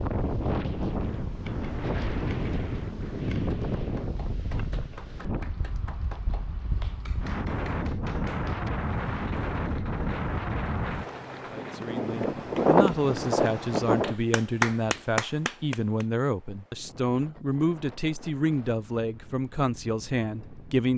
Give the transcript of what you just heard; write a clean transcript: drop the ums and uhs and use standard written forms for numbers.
Nautilus's hatches aren't to be entered in that fashion, even when they're open. Stone removed a tasty ringdove leg from Conseil's hand, giving